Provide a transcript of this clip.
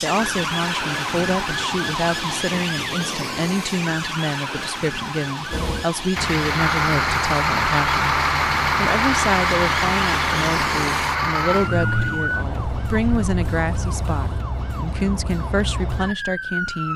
They also admonished me to hold up and shoot without considering an instant any 2 mounted men of the description given, else we too would never live to tell what had happened. From every side they were calling out for more food, and the little grub could hear it all. Spring was in a grassy spot, and Coonskin first replenished our canteen